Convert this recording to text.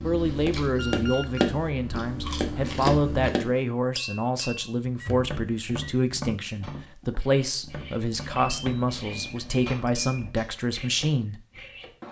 Early laborers of the old Victorian times had followed that dray horse and all such living force producers to extinction. The place of his costly muscles was taken by some dexterous machine.